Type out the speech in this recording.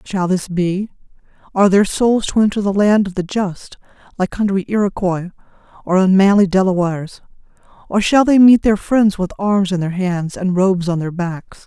Shall this be? Are their souls to enter the land of the just, like hungry Iroquois, or unmanly Delawares? Or shall they meet their friends with arms in their hands and robes on their backs,